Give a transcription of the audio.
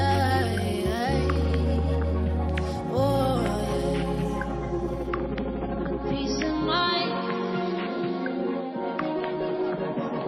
(no speech)